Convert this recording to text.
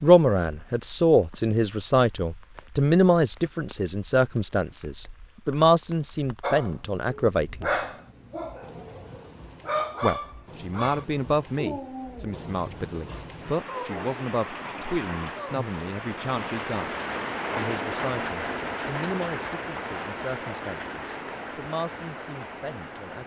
Romeran had sought in his recital to minimise differences in circumstances, but Marsden seemed bent on aggravating them. "Well, she might have been above me," said Mrs. March bitterly, "but she wasn't above tweeting and snubbing me every chance she got." In his recital to minimise differences in circumstances, but Marsden seemed bent on aggravating them.